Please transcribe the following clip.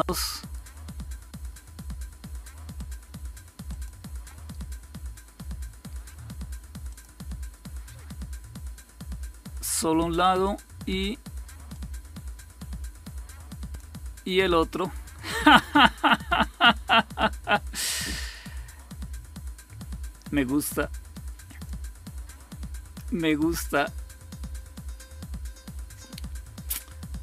anos. Solo un lado y el otro. Me gusta.